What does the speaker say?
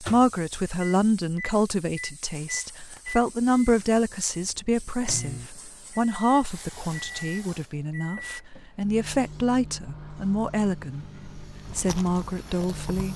Margaret, with her London cultivated taste, felt the number of delicacies to be oppressive. 1/2 of the quantity would have been enough, and the effect lighter and more elegant, said Margaret dolefully.